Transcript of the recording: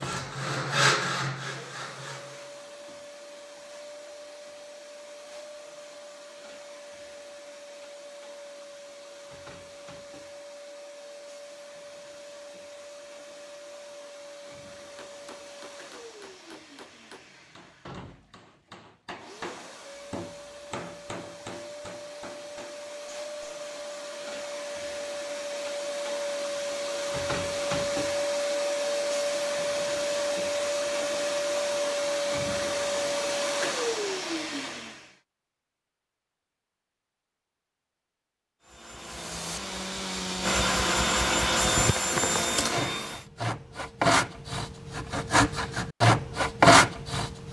(no speech)